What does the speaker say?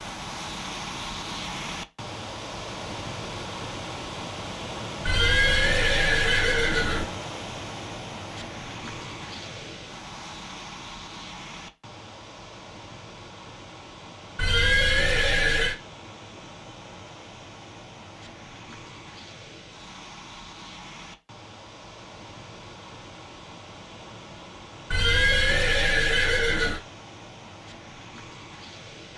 (no speech)